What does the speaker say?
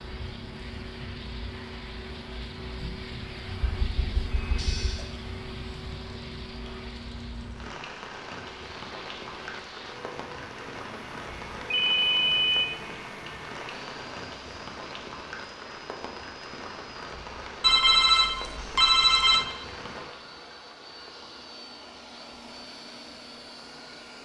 (no speech)